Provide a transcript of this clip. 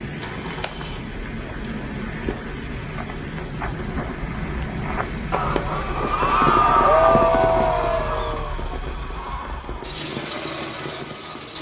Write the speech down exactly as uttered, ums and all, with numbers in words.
(no speech)